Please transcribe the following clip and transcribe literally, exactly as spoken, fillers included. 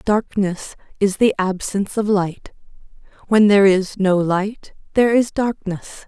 Darkness is the absence of light. When there is no light, there is darkness.